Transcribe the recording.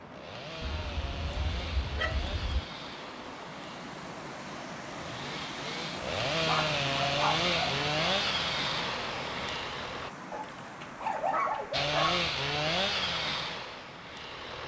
(no speech)